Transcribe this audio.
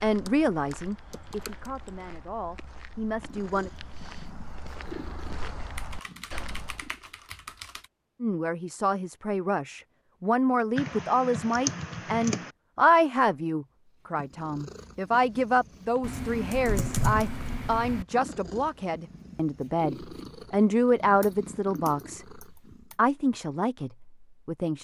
and realizing if he caught the man at all, he must do one where he saw his prey rush. One more leap with all his might, and "I have you," cried Tom. "If I give up those 3 hairs, I'm just a blockhead." Into the bed, and drew it out of its little box. "I think she'll like it," with anxious